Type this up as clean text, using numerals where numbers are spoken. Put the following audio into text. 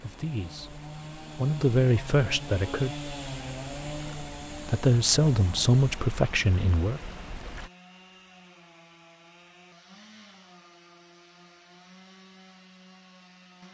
of these, one of the very first that occurred, that there is seldom so much perfection in work.